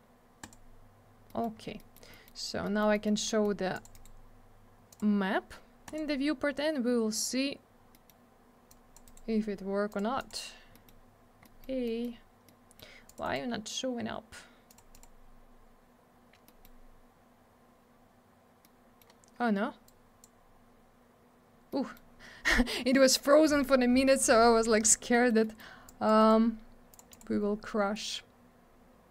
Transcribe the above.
Okay, so now I can show the map in the viewport and we will see if it works or not. Hey, why are you not showing up? Oh no. Ooh. It was frozen for a minute, so I was like scared that we will crash.